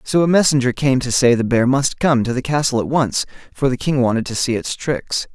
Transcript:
So a messenger came to say the bear must come to the castle at once, for the king wanted to see its tricks.